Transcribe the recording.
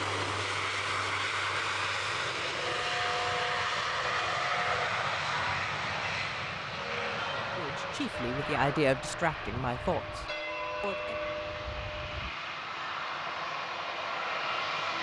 Chiefly with the idea of distracting my thoughts.